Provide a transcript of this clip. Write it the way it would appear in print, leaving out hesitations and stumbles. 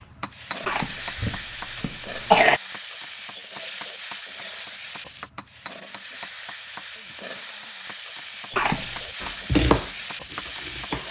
(no speech)